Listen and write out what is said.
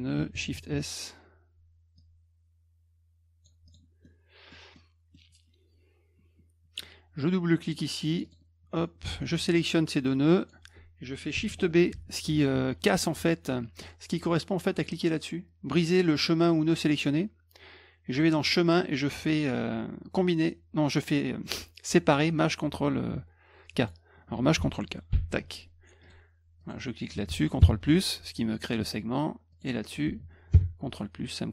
Shift S. Je double-clique ici, hop, je sélectionne ces deux nœuds, et je fais Shift B, ce qui casse en fait, ce qui correspond en fait à cliquer là-dessus, briser le chemin ou nœud sélectionné. Et je vais dans chemin et je fais séparer Maj CTRL K. Alors Maj CTRL K, tac. Voilà, je clique là-dessus, CTRL+, ce qui me crée le segment, et là-dessus, CTRL+, ça me